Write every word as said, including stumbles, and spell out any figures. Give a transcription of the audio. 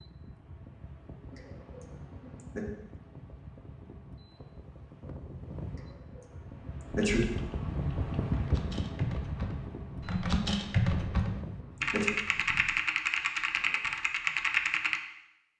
Mathieu. Mathieu.